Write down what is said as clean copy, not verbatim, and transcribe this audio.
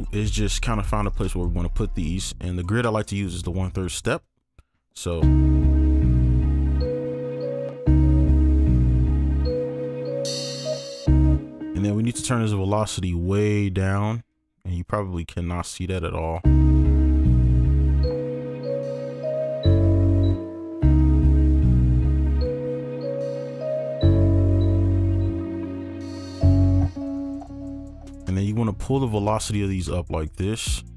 is just kind of find a place where we want to put these. And the grid I like to use is the 1/3 step. So and then we need to turn this velocity way down, and you probably cannot see that at all. And then you want to pull the velocity of these up like this,